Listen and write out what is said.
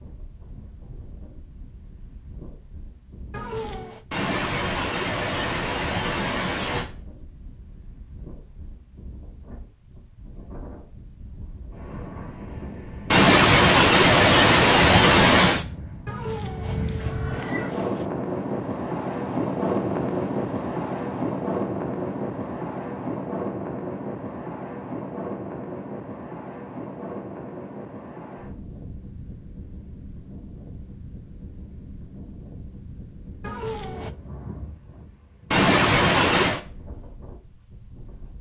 (no speech)